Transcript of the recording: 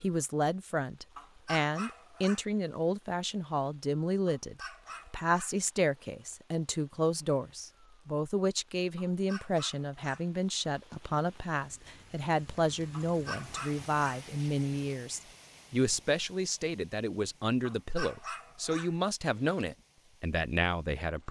He was led front, and, entering an old-fashioned hall dimly lighted, passed a staircase and 2 closed doors, both of which gave him the impression of having been shut upon a past that had pleasured no one to revive in many years. You especially stated that it was under the pillow, so you must have known it, and that now they had a